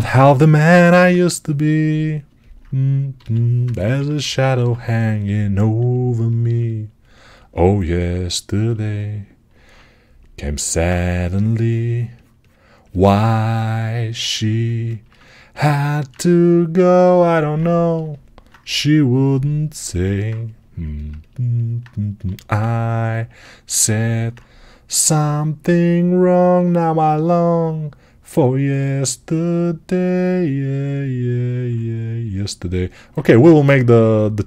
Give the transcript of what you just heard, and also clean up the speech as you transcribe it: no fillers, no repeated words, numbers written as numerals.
How the man I used to be. There's a shadow hanging over me. Oh, yesterday came suddenly. Why she had to go, I don't know. She wouldn't say. I said something wrong, now I long for yesterday. Yesterday. Okay, we will make the